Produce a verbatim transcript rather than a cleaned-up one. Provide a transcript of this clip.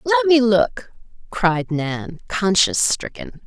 "Let me look," cried Nan, conscience-stricken.